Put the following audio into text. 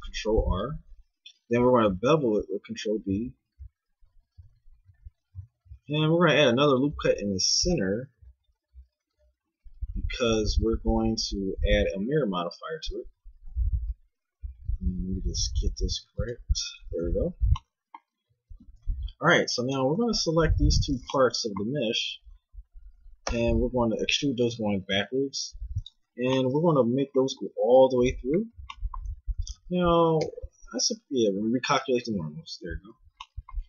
Control R. Then we're going to bevel it with Control B. And we're going to add another loop cut in the center because we're going to add a mirror modifier to it. Let me just get this correct. There we go. Alright, so now we're going to select these two parts of the mesh and we're going to extrude those going backwards. And we're going to make those go all the way through. Now, recalculate the normals. There we go.